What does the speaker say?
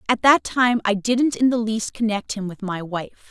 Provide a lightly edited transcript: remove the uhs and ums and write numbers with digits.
At that time, I didn't in the least connect him with my wife.